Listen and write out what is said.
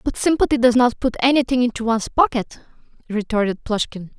"But sympathy does not put anything into one's pocket," retorted Plushkin.